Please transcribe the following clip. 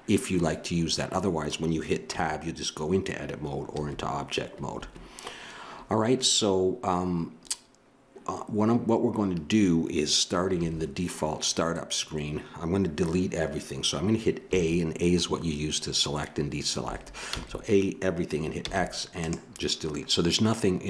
if you like to use that. Otherwise, when you hit tab, you just go into edit mode or into object mode. All right, so what we're going to do is, starting in the default startup screen, I'm going to delete everything. So I'm going to hit A, and A is what you use to select and deselect. So A, everything, and hit X and just delete. So there's nothing